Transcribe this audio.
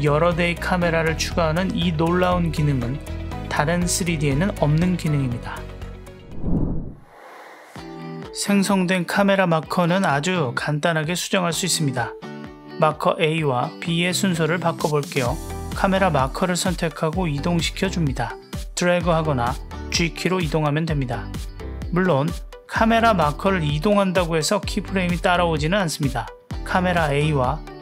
여러 대의 카메라를 추가하는 이 놀라운 기능은 다른 3D에는 없는 기능입니다. 생성된 카메라 마커는 아주 간단하게 수정할 수 있습니다. 마커 A와 B의 순서를 바꿔볼게요. 카메라 마커를 선택하고 이동시켜 줍니다. 드래그하거나 G키로 이동하면 됩니다. 물론 카메라 마커를 이동한다고 해서 키프레임이 따라오지는 않습니다. 카메라 A와